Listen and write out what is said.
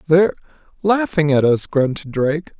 "They're laughing at us," grunted Drake.